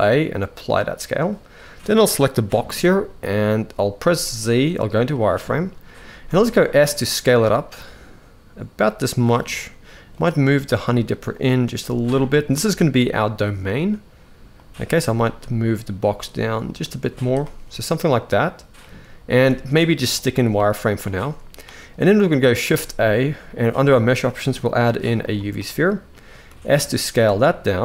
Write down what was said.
A and apply that scale. Then I'll select a box here and I'll press Z, I'll go into wireframe, and I'll just go S to scale it up about this much. Might move the Honey Dipper in just a little bit, and this is going to be our domain. Okay, so I might move the box down just a bit more, so something like that, and maybe just stick in wireframe for now. And then we're going to go Shift A, and under our mesh options we'll add in a UV sphere, S to scale that down.